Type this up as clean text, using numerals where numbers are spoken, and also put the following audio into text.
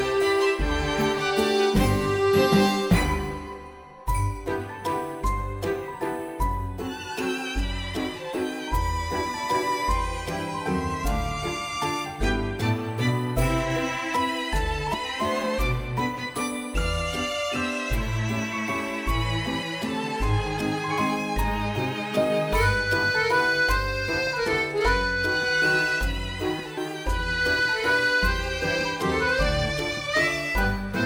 (no speech)